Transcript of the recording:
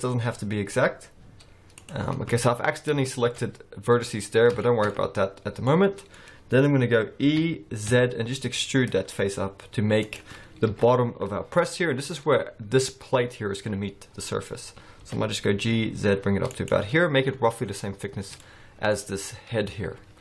doesn't have to be exact. Okay, so I've accidentally selected vertices there, but don't worry about that at the moment. Then I'm going to go E, Z, and just extrude that face up to make the bottom of our press here. And this is where this plate here is going to meet the surface. So I'm going to just go G, Z, bring it up to about here, make it roughly the same thickness as this head here.